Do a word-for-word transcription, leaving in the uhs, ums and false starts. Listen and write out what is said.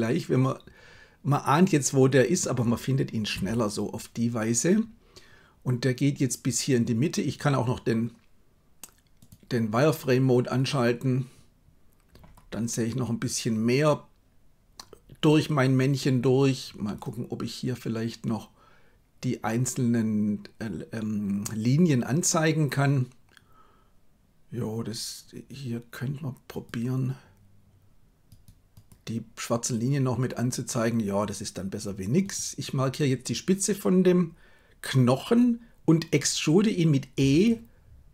gleich, wenn man, man ahnt jetzt, wo der ist, aber man findet ihn schneller so auf die Weise. Und der geht jetzt bis hier in die Mitte. Ich kann auch noch den, den Wireframe-Mode anschalten. Dann sehe ich noch ein bisschen mehr durch mein Männchen durch. Mal gucken, ob ich hier vielleicht noch die einzelnen äh, ähm, Linien anzeigen kann. Jo, das hier könnte man probieren, die schwarzen Linien noch mit anzuzeigen. Ja, das ist dann besser wie nichts. Ich markiere jetzt die Spitze von dem Knochen und extrude ihn mit E